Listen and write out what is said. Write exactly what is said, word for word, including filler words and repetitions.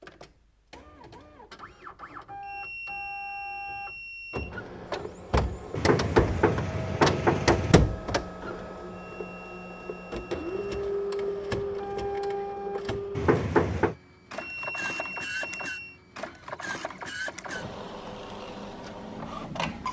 (no speech)